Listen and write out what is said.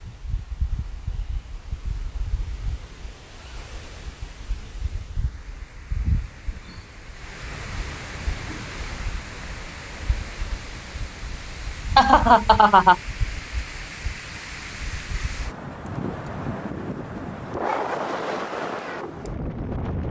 (no speech)